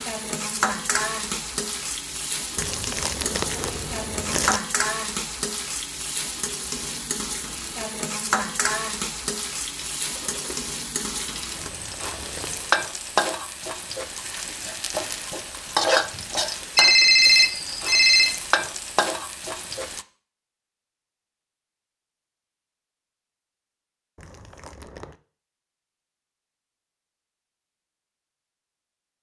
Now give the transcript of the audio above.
(no speech)